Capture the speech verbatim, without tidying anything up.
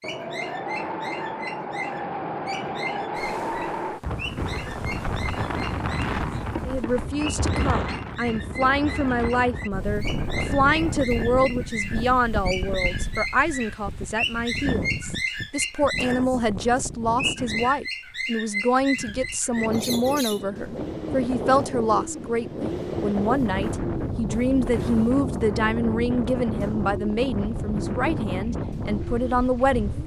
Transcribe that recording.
I refuse to come. I am flying for my life, Mother. Flying to the world which is beyond all worlds, for Eisenkopf is at my heels. This poor animal had just lost his wife, and was going to get someone to mourn over her, for he felt her loss greatly, when one night he dreamed that he moved the diamond ring given him by the maiden from his right hand and put it on the wedding